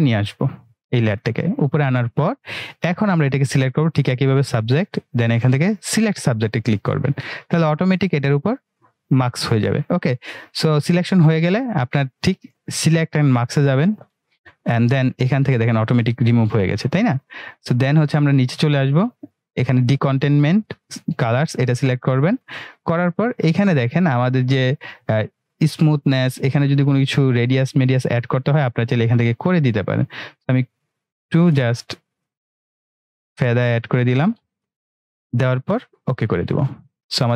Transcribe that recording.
নিয়ে আসবো এই লেয়ারটাকে উপরে আনার পর এখন আমরা এটাকে সিলেক্ট করব ঠিক একইভাবে সাবজেক্ট, দেন এখান থেকে সিলেক্ট সাবজেক্টে ক্লিক করবেন, তাহলে অটোমেটিক এটার উপর মার্কস হয়ে যাবে। ওকে, সো সিলেকশন হয়ে গেলে আপনার ঠিক সিলেক্ট অ্যান্ড মার্কসে যাবেন, অ্যান্ড দেন এখান থেকে দেখেন অটোমেটিক রিমুভ হয়ে গেছে, তাই না? সো দেন হচ্ছে আমরা নিচে চলে আসবো, এখানে ডিকন্টেনমেন্ট কালার্স এটা সিলেক্ট করবেন, করার পর এখানে দেখেন আমাদের যে স্মুথনেস, এখানে যদি কোনো কিছু রেডিয়াস মেডিয়াস অ্যাড করতে হয় আপনারা চাইলে এখান থেকে করে দিতে পারেন। আমি একটু জাস্ট ফেদার অ্যাড করে দিলাম, দেওয়ার পর ওকে করে দিব।